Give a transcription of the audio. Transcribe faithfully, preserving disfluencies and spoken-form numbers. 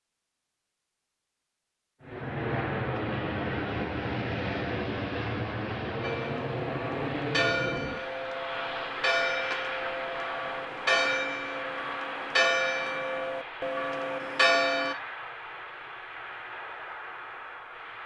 (no speech)